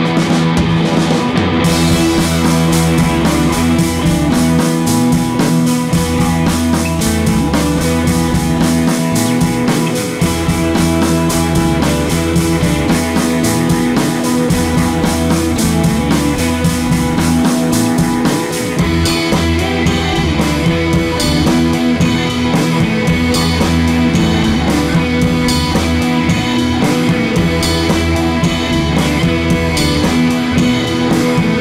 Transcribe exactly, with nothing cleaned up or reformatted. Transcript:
(no speech)